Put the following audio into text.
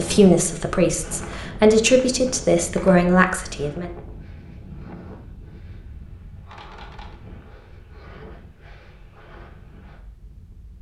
fewness of the priests, and attributed to this the growing laxity of men.